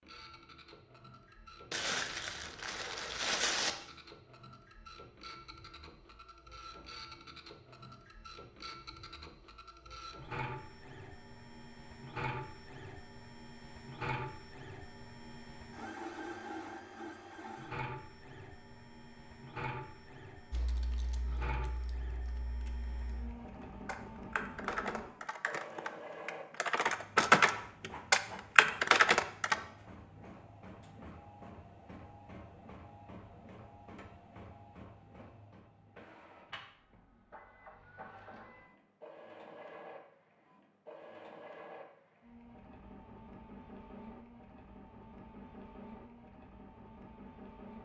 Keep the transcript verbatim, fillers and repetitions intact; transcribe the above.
(no speech)